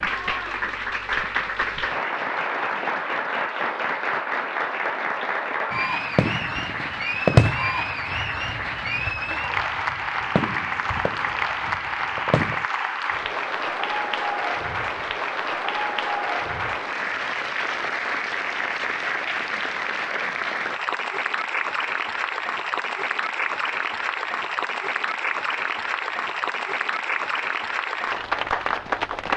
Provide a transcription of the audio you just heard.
(no speech)